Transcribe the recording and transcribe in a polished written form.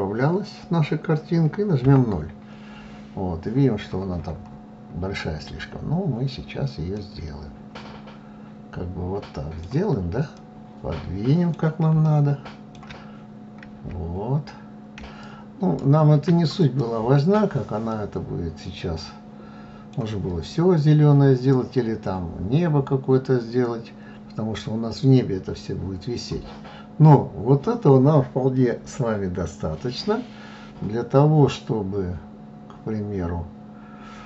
Управлялась наша картинка и нажмем 0. Вот, и видим, что она там большая слишком. Но мы сейчас ее сделаем. Как бы вот так сделаем, да? Подвинем, как нам надо. Вот. Ну, нам это не суть была важна, как она это будет сейчас. Можно было все зеленое сделать или там небо какое-то сделать, потому что у нас в небе это все будет висеть. Но вот этого нам вполне с вами достаточно для того, чтобы, к примеру,